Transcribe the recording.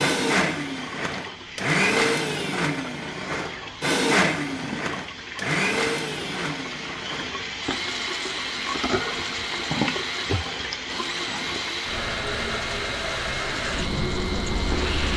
(no speech)